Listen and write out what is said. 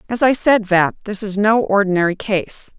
As I said, VAP, this is no ordinary case.